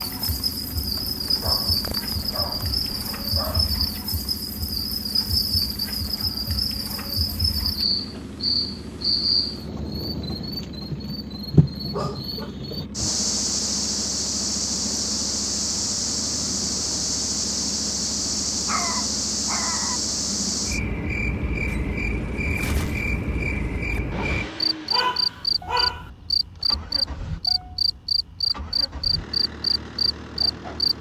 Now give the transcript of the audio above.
(no speech)